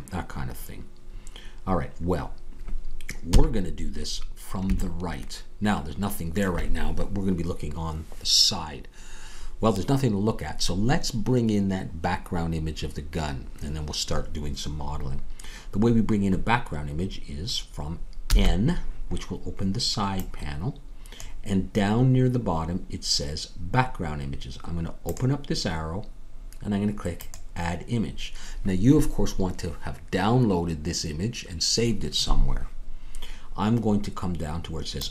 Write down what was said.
that kind of thing. All right, well, we're going to do this from the right. Now, there's nothing there right now, but we're going to be looking on the side. Well, there's nothing to look at, so let's bring in that background image of the gun, and then we'll start doing some modeling. The way we bring in a background image is from N, which will open the side panel, and down near the bottom it says background images. I'm going to open up this arrow, and I'm going to click Add Image. Now, you of course want to have downloaded this image and saved it somewhere. I'm going to come down to where it says